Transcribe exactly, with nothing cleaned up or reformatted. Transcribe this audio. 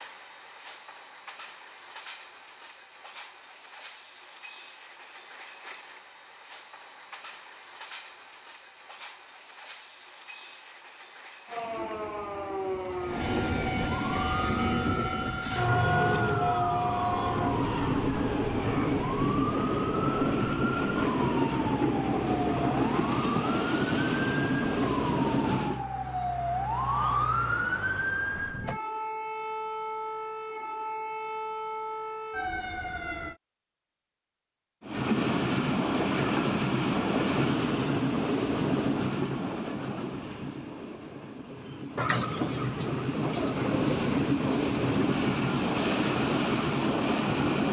(no speech)